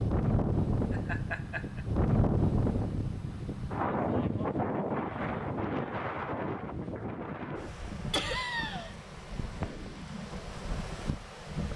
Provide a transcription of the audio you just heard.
(no speech)